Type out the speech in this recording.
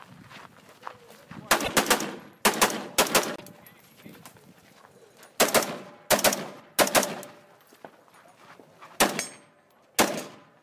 (no speech)